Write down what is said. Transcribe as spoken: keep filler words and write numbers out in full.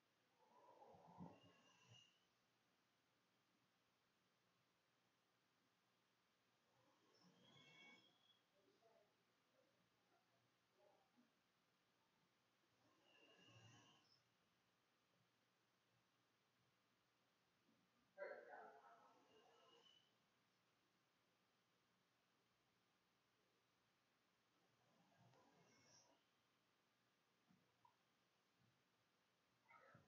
(no speech)